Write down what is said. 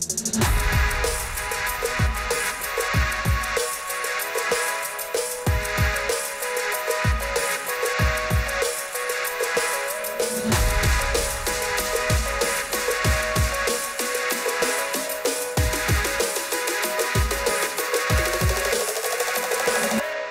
(no speech)